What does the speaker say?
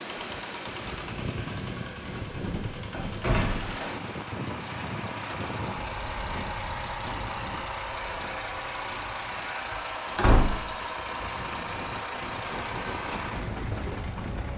(no speech)